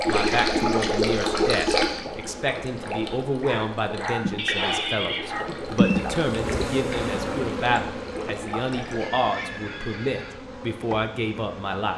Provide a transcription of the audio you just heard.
while back toward the nearest desk, expecting to be overwhelmed by the vengeance of his fellows, but determined to give them as good a battle as the unequal odds would permit before I gave up my life.